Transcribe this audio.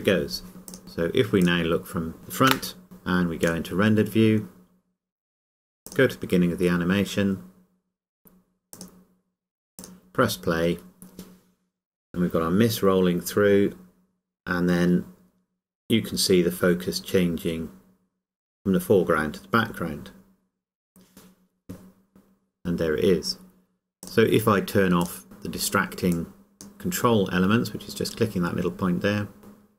goes. So if we now look from the front and we go into rendered view, go to the beginning of the animation, press play, and we've got our mist rolling through, and then you can see the focus changing from the foreground to the background. And there it is. So if I turn off the distracting control elements, which is just clicking that middle point there,